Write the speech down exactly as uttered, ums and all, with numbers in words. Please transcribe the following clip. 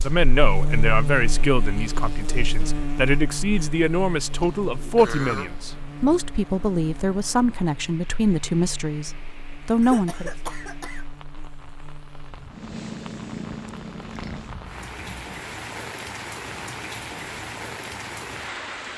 The men know, and they are very skilled in these computations, that it exceeds the enormous total of forty millions. Most people believe there was some connection between the two mysteries, though no one could have...